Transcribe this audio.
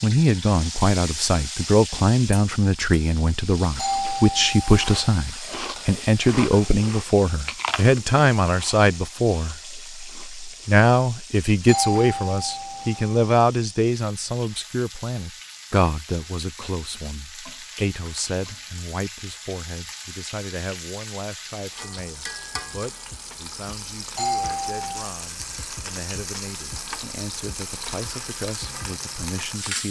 When he had gone quite out of sight, the girl climbed down from the tree and went to the rock, which she pushed aside, and entered the opening before her. We had time on our side before. Now, if he gets away from us, he can live out his days on some obscure planet. God, that was a close one, Ato said, and wiped his forehead. He decided to have one last try for Maya. But we found you two on a dead bronze in the head of a native. He answered that the price of the dress was the permission to see